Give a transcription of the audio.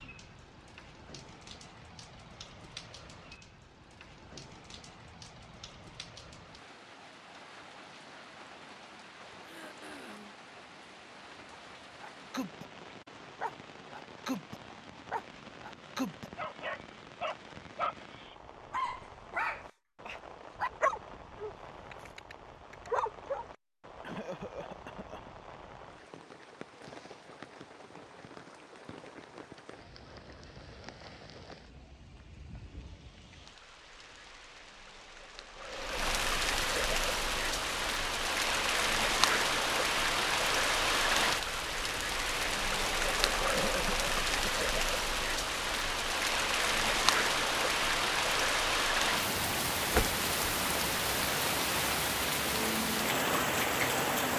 (no speech)